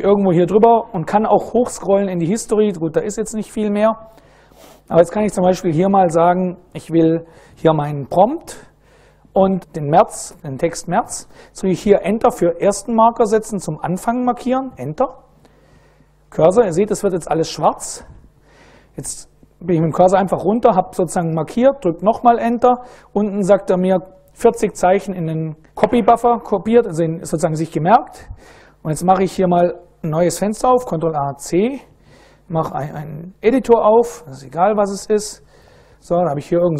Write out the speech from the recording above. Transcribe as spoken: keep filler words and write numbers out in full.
irgendwo hier drüber und kann auch hochscrollen in die History. Gut, da ist jetzt nicht viel mehr. Aber jetzt kann ich zum Beispiel hier mal sagen, ich will hier meinen Prompt und den März, den Text März. Jetzt will ich hier Enter für ersten Marker setzen, zum Anfang markieren. Enter. Cursor, ihr seht, es wird jetzt alles schwarz. Jetzt bin ich mit dem Cursor einfach runter, habe sozusagen markiert, drücke nochmal Enter. Unten sagt er mir vierzig Zeichen in den Copy-Buffer kopiert, also sozusagen sich gemerkt. Und jetzt mache ich hier mal ein neues Fenster auf, Control A C. Mache einen Editor auf, das ist egal, was es ist. So, dann habe ich hier irgend